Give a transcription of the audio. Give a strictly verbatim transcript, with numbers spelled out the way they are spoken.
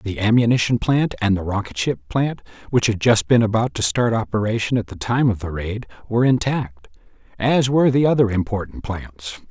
The ammunition plant and the rocket ship plant, which had just been about to start operation at the time of the raid, were intact, as were the other important plants.